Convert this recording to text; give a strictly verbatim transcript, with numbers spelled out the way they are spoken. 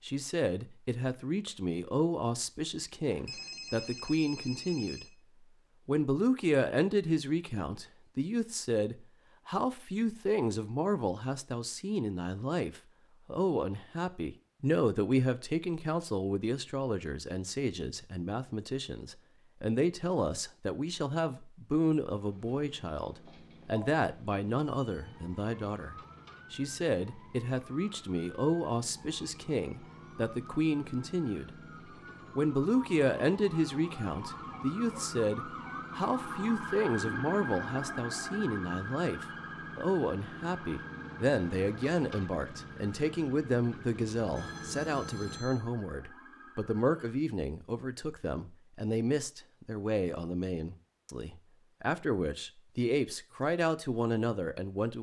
She said, "It hath reached me, O auspicious king," that the queen continued. When Bulukiya ended his recount, the youth said, "How few things of marvel hast thou seen in thy life, O unhappy! Know that we have taken counsel with the astrologers and sages and mathematicians, and they tell us that we shall have boon of a boy child, and that by none other than thy daughter." She said, "It hath reached me, O auspicious king," that the queen continued. When Bulukiya ended his recount, the youth said, "How few things of marvel hast thou seen in thy life, O unhappy!" Then they again embarked, and taking with them the gazelle, set out to return homeward. But the murk of evening overtook them, and they missed their way on the main. After which, the apes cried out to one another and went away.